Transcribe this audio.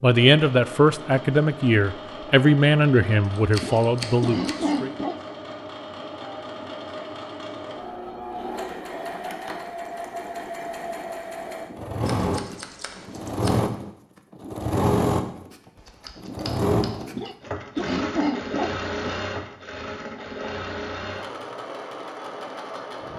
By the end of that first academic year, every man under him would have followed the loop straight.